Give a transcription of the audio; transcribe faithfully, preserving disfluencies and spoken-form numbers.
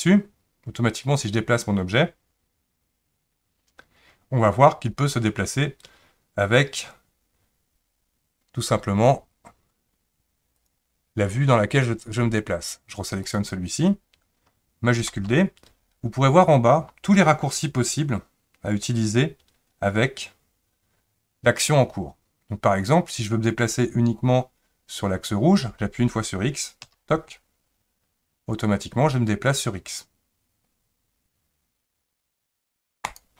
dessus, automatiquement, si je déplace mon objet, on va voir qu'il peut se déplacer avec tout simplement la vue dans laquelle je, je me déplace. Je resélectionne celui-ci, majuscule D. Vous pourrez voir en bas tous les raccourcis possibles à utiliser avec l'action en cours. Donc par exemple, si je veux me déplacer uniquement sur l'axe rouge, j'appuie une fois sur X, toc, automatiquement je me déplace sur X.